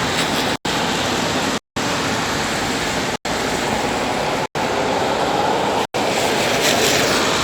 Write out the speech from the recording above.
(no speech)